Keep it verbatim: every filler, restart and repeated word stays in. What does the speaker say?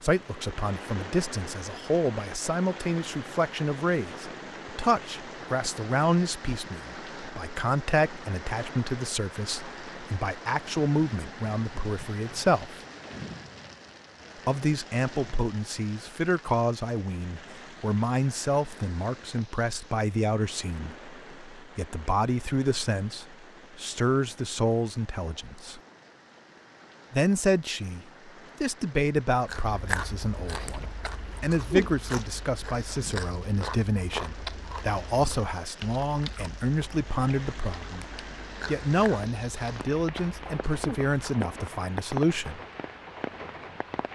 Sight looks upon it from a distance as a whole by a simultaneous reflection of rays. Touch grasps the roundness piecemeal by contact and attachment to the surface and by actual movement round the periphery itself. Of these ample potencies, fitter cause, I ween, were mind's self than marks impressed by the outer scene. Yet the body through the sense stirs the soul's intelligence. Then said she, this debate about providence is an old one, and is vigorously discussed by Cicero in his Divination. Thou also hast long and earnestly pondered the problem, yet no one has had diligence and perseverance enough to find a solution.